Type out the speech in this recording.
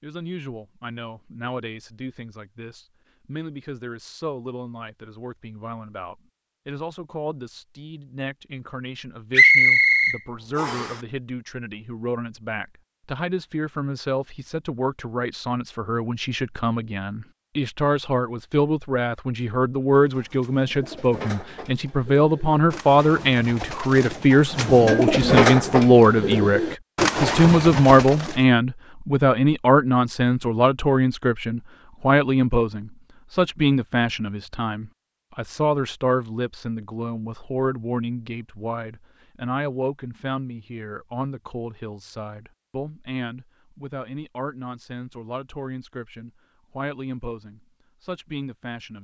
It was unusual, I know, nowadays to do things like this, mainly because there is so little in life that is worth being violent about. It is also called the steed-necked incarnation of Vishnu, the preserver of the Hindu trinity, who rode on its back. To hide his fear from himself, he set to work to write sonnets for her when she should come again. Ishtar's heart was filled with wrath when she heard the words which Gilgamesh had spoken, and she prevailed upon her father Anu to create a fierce bull which she sent against the Lord of Erech. His tomb was of marble and, without any art nonsense or laudatory inscription, quietly imposing, such being the fashion of his time. I saw their starved lips in the gloom with horrid warning gaped wide, and I awoke and found me here on the cold hill's side. And, without any art nonsense or laudatory inscription, quietly imposing, such being the fashion of